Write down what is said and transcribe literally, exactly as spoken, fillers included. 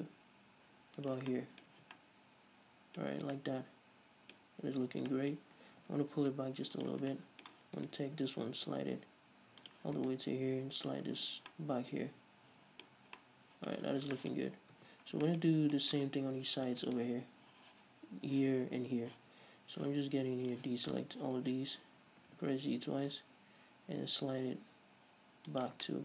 about here. Alright, like that. It is looking great. I'm going to pull it back just a little bit. I'm going to take this one, slide it all the way to here, and slide this back here. Alright, that is looking good. So we're going to do the same thing on these sides over here. Here and here. So let me just get in here, deselect all of these, press G twice, and slide it back to